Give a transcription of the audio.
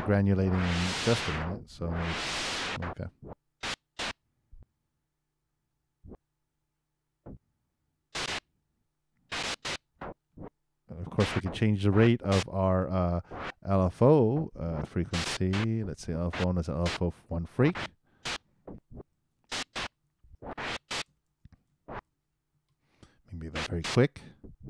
granulating and dusting, right? So, okay. Of course, we can change the rate of our LFO frequency. Let's say LFO is LFO 1 freak. Maybe that's very quick.